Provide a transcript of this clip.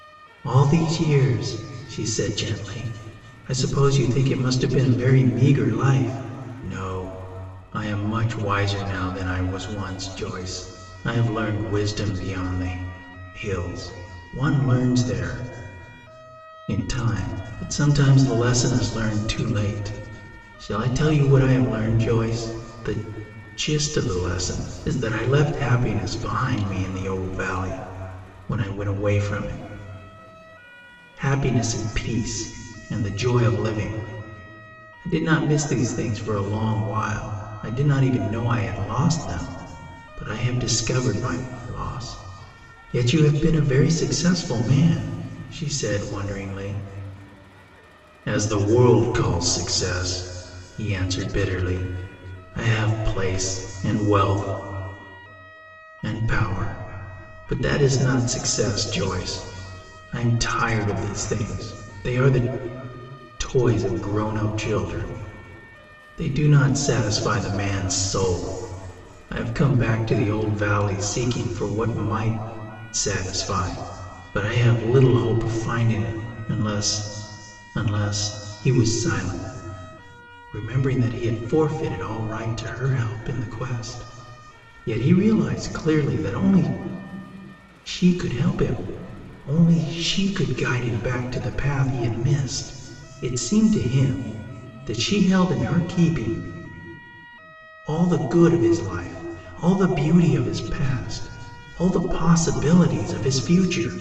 "All these years," she said gently. "I suppose you think it must have been a very meager life." "No, I am much wiser now than I was once, Joyce. I have learned wisdom beyond the hills. One learns there in time, but sometimes the lesson is learned too late. Shall I tell you what I have learned, Joyce? The gist of the lesson is that I left happiness behind me in the old valley when I went away from it. Happiness and peace and the joy of living. I did not miss these things for a long while. I did not even know I had lost them, but I have discovered my loss. Yet you have been a very successful man," she said wonderingly. "As the world calls success," he answered bitterly. "I have place and wealth and power, but that is not success, Joyce. I am tired of these things. They are the toys of grown-up children. They do not satisfy the man's soul. I have come back to the old valley seeking for what might satisfy, but I have little hope of finding it unless..." He was silent, remembering that he had forfeited all right to her help in the quest. Yet he realized clearly that only she could help him. Only she could guide him back to the path he had missed. It seemed to him that she held in her keeping all the good of his life, all the beauty of his past, all the possibilities of his future.